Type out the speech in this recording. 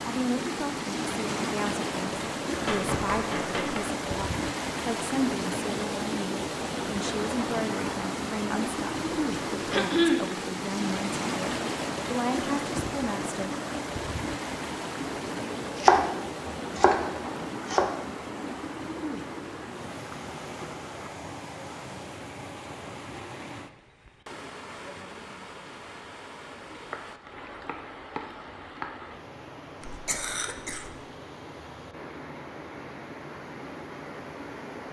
Having maybe felt easy to the outsiders, he aspired her to a piece of rock, like sunbeams sailing on the moon, when she was embroidering her unstopped with glance over the young man's head. The Lancaster schoolmaster